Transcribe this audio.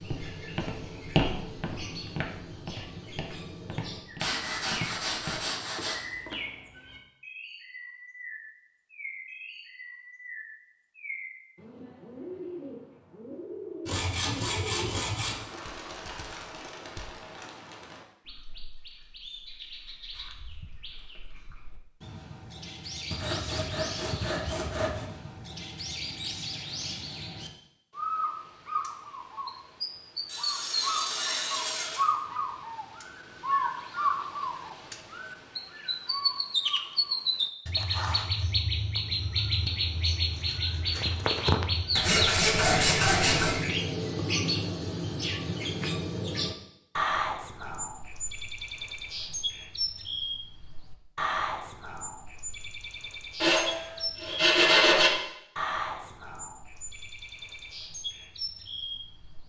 (no speech)